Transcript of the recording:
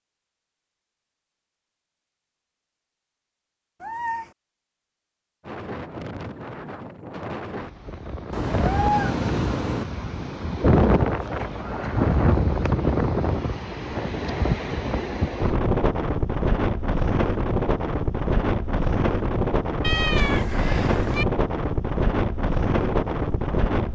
(no speech)